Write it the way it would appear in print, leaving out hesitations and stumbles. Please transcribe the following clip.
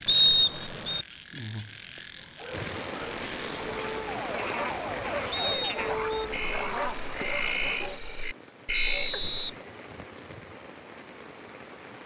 (no speech)